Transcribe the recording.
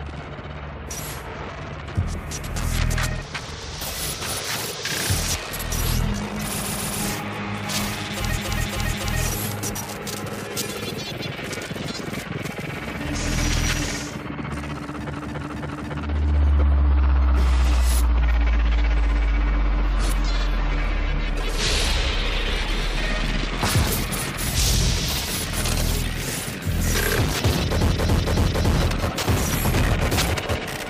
(no speech)